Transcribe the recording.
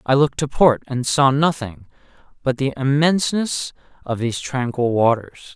I looked to port and saw nothing but the immenseness of these tranquil waters.